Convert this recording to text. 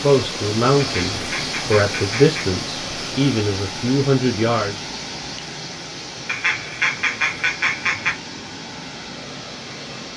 close to a mountain, or at the distance even of a few hundred yards.